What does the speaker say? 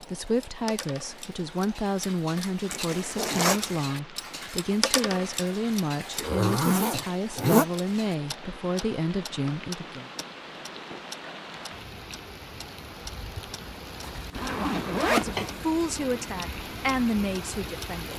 The swift Tigris, which is 1,146 miles long, begins to rise early in March and reaches its highest level in May, before the end of June it again. Of the fools who attack and the knaves who defend it.